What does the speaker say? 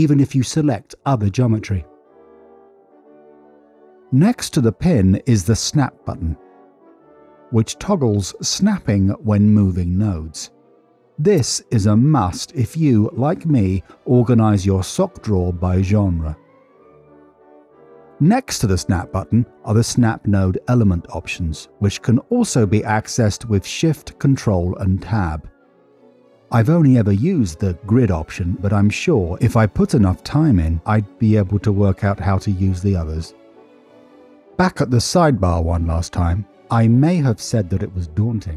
even if you select other geometry. Next to the pin is the Snap button, which toggles snapping when moving nodes. This is a must if you, like me, organize your sock drawer by genre. Next to the Snap button are the Snap Node element options, which can also be accessed with Shift, Control and Tab. I've only ever used the Grid option, but I'm sure if I put enough time in, I'd be able to work out how to use the others. Back at the sidebar one last time, I may have said that it was daunting.